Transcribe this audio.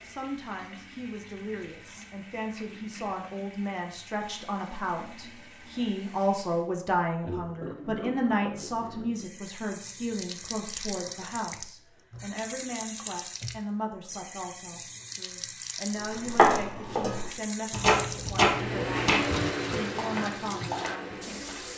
Sometimes he was delirious and fancied he saw an old man stretched on a pallet. He, also, was dying of hunger. But in the night soft music was heard stealing close towards the house, and every man slept, and the mother slept also. And now you must beg the king to send messengers at once to Damascus to inform my father about it.